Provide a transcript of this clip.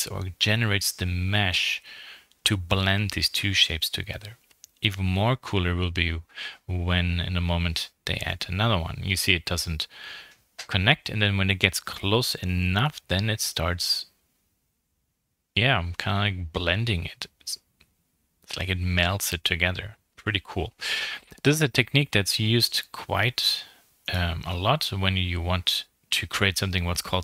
or generates the mesh to blend these two shapes together. Even more cooler will be when in a moment they add another one. You see it doesn't connect, and then when it gets close enough, then it starts, yeah, kind of like blending it. It's like it melts it together. Pretty cool. This is a technique that's used quite a lot when you want to create something what's called